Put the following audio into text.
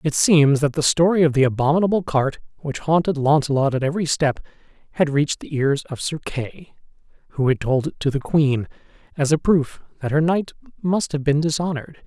It seems that the story of the abominable cart, which haunted Launcelot at every step, had reached the ears of Sir Kay, who had told it to the Queen, as a proof that her knight must have been dishonored.